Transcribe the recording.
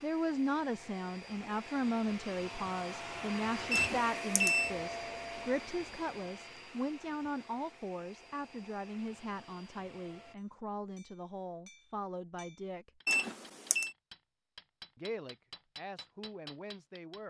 There was not a sound, and after a momentary pause, the master spat in his fist, gripped his cutlass, went down on all fours after driving his hat on tightly, and crawled into the hole, followed by Dick. Gaelic asked who and whence they were.